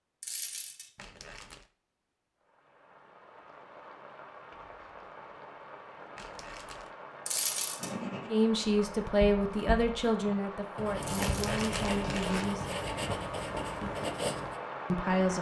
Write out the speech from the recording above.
Game she used to play with the other children at the fort in the warm summer evenings. Piles of